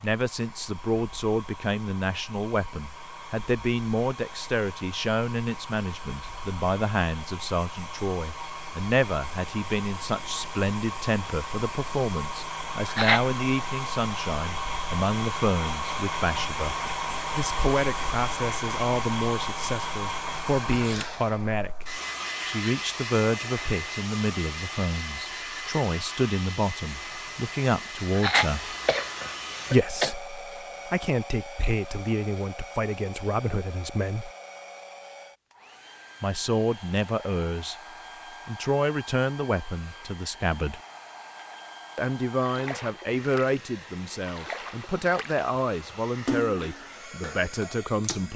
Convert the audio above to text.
Never since the broadsword became the national weapon had there been more dexterity shown in its management than by the hands of Sergeant Troy, and never had he been in such splendid temper for the performance as now in the evening sunshine among the ferns with Bathsheba. This poetic process is all the more successful for being automatic. She reached the verge of a pit in the middle of the ferns. Troy stood in the bottom, looking up towards her. Yes, I can't take pay to lead anyone to fight against Robin Hood and his men. My sword never errs. And Troy returned the weapon to the scabbard. And divines have everated themselves and put out their eyes voluntarily, the better to contemplate.